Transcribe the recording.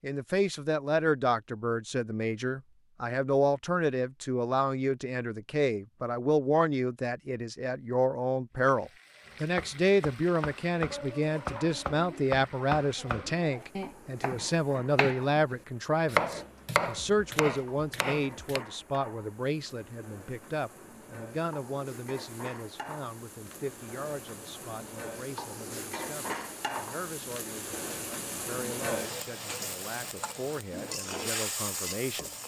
In the face of that letter, Dr. Bird, said the Major, I have no alternative to allowing you to enter the cave, but I will warn you that it is at your own peril. The next day, the Bureau mechanics began to dismount the apparatus from the tank and to assemble another elaborate contrivance. A search was at once made toward the spot where the bracelet had been picked up, and the gun of one of the missing men was found within 50 yards of the spot where the bracelet had been discovered. The nervous organs were very low, judging from the lack of forehead and the general conformation.